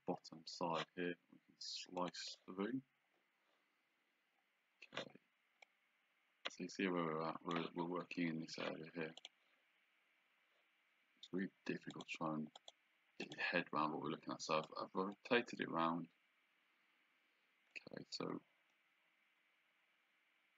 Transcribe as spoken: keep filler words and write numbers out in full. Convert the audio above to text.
bottom side here. We can slice through. Okay. So you see where we're at. We're, we're working in this area here. It's really difficult to try and get your head around what we're looking at. So I've, I've rotated it around. Okay, so